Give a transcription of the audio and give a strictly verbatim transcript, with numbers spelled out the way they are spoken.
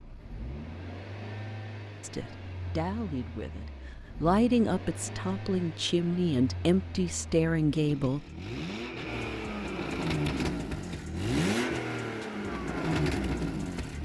dallied with it, lighting up its toppling chimney and empty staring gable.